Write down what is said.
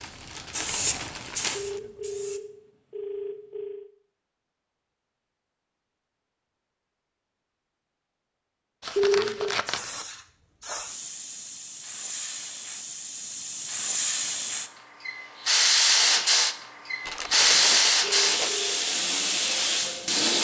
(no speech)